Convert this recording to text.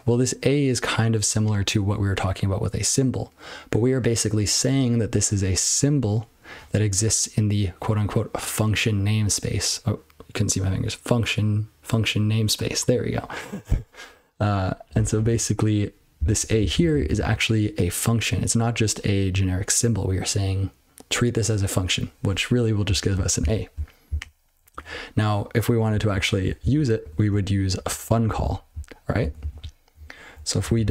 Well, this A is kind of similar to what we were talking about with a symbol, but we are basically saying that this is a symbol that exists in the quote-unquote function namespace. Oh, you couldn't see my fingers. Function namespace. There we go. And so basically this A here is actually a function. It's not just a generic symbol. We are saying treat this as a function, which really will just give us an A. Now, if we wanted to actually use it, we would use a fun call, right? So if we